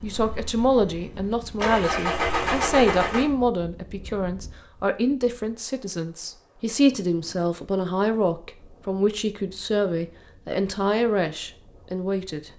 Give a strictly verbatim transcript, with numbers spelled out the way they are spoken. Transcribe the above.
You talk etymology and not morality, and say that we modern Epicureans are indifferent citizens." He seated himself upon a high rock, from which he could survey the entire Reche, and waited.